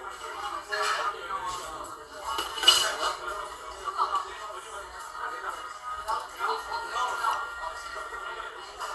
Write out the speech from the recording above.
(no speech)